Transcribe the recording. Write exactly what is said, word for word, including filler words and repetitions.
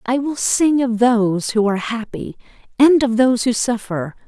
I will sing of those who are happy and of those who suffer.